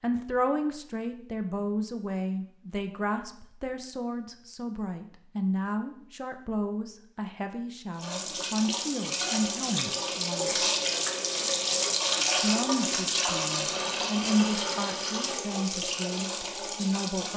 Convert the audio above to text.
and throwing straight their bows away, they grasp their swords so bright, and now sharp blows a heavy shower on shield and helmet white. None could stand, and in this archery then pursued, the noble